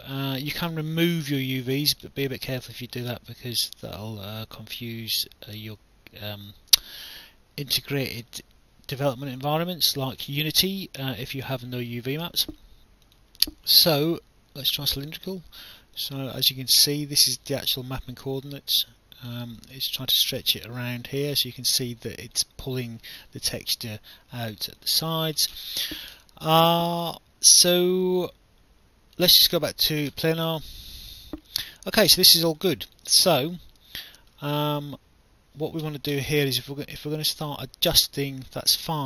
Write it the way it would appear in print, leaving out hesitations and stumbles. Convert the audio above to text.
You can remove your UVs, but be a bit careful if you do that, because that'll confuse your integrated development environments like Unity if you have no UV maps. So let's try cylindrical. So as you can see, this is the actual mapping coordinates. It's trying to stretch it around here, so you can see that it's pulling the texture out at the sides. So let's just go back to planar. Okay, so this is all good. So what we want to do here is if we're going to start adjusting, that's fine.